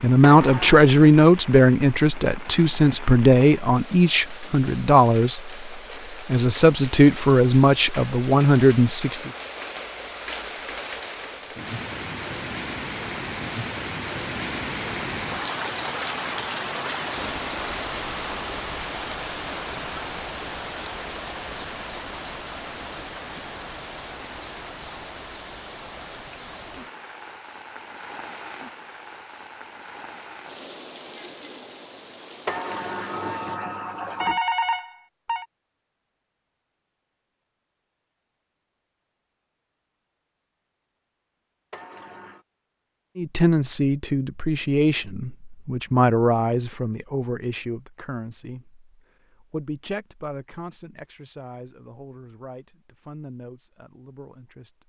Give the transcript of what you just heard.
An amount of Treasury notes bearing interest at 2 cents per day on each $100 as a substitute for as much of the 160. Any tendency to depreciation, which might arise from the overissue of the currency, would be checked by the constant exercise of the holder's right to fund the notes at liberal interest